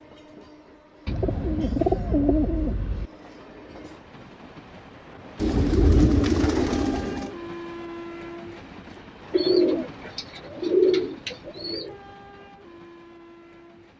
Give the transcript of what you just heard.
(no speech)